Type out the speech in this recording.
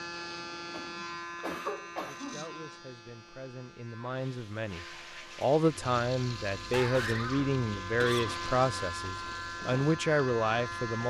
which doubtless has been present in the minds of many, all the time that they have been reading the various processes on which I rely for the